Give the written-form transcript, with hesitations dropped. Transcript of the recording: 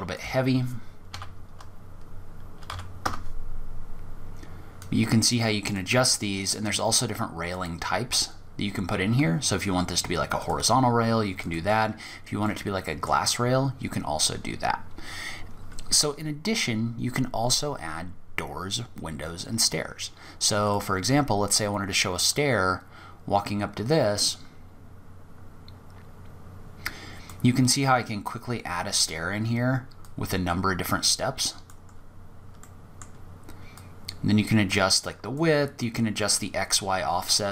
bit heavy. You can see how you can adjust these, and there's also different railing types that you can put in here. So if you want this to be like a horizontal rail, you can do that. If you want it to be like a glass rail, you can also do that. So in addition, you can also add doors, windows, and stairs. So for example, let's say I wanted to show a stair walking up to this. You can see how I can quickly add a stair in here with a number of different steps. And then you can adjust like the width, you can adjust the XY offset.